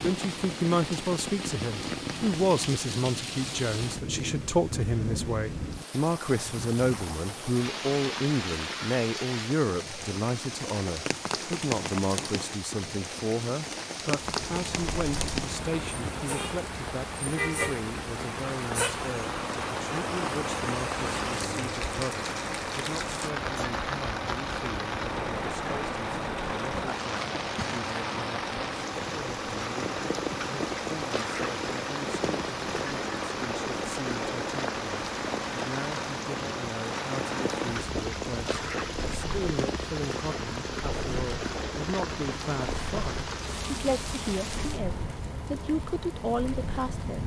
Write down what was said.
Don't you think you might as well speak to him? Who was Mrs. Montacute Jones that she should talk to him in this way? The Marquis was a nobleman whom all England, nay, all Europe, delighted to honour. Could not the Marquis do something for her? But as he went to the station, he reflected that Livy Green was a very nice girl. The treatment which the Marquis received his brother could not serve him in time to any feeling that he had disposed himself to the little child who had bad fun. She's like Sophia P.S. that you put it all in the casket.